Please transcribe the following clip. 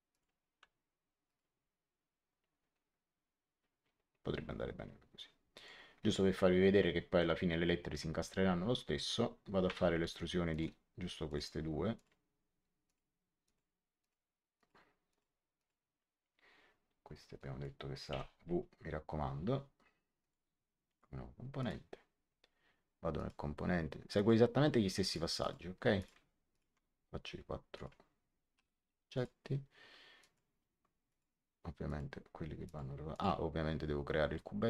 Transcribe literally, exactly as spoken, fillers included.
Potrebbe andare bene così. Giusto per farvi vedere che poi alla fine le lettere si incastreranno lo stesso, vado a fare l'estrusione di giusto queste due. Queste abbiamo detto che sarà V, mi raccomando. Nuovo componente. Vado nel componente, seguo esattamente gli stessi passaggi, ok? Faccio i quattro oggetti. Ovviamente quelli che vanno... Ah, ovviamente devo creare il cubetto.